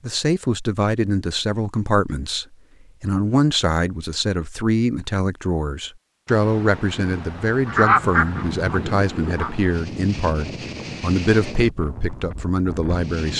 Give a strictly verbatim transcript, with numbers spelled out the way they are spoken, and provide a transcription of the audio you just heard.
The safe was divided into several compartments, and on one side was a set of three metallic drawers. Trello represented the very drug firm whose advertisement had appeared, in part, on the bit of paper picked up from under the library